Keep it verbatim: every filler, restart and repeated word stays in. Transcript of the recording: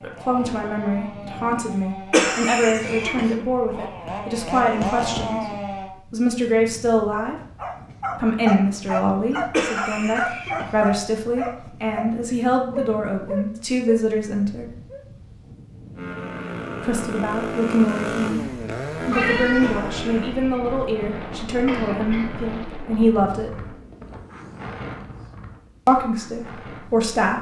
clung to my memory, haunted me, and ever returned it bore with it the disquieting questions. Was Mister Graves still alive? Come in, Mister Lawley, said Thorndyke, rather stiffly, and, as he held the door open, the two visitors entered. Twisted about, looking away from me. But the burning blush made even the little ear she turned toward him pink, and he loved it. Walking stick, or staff,